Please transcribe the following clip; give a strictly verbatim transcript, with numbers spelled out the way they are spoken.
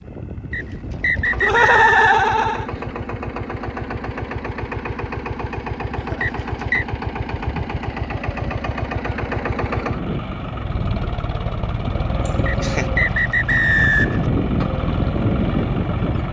(no speech)